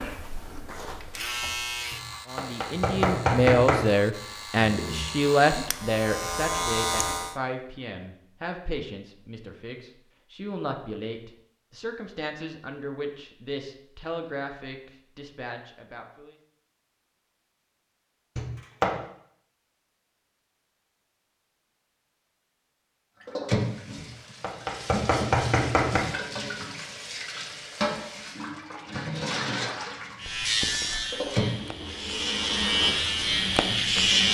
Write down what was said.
on the Indian males there, and she left there Saturday at 5 p.m. Have patience, Mr. Figgs. She will not be late. The circumstances under which this telegraphic dispatch about Philly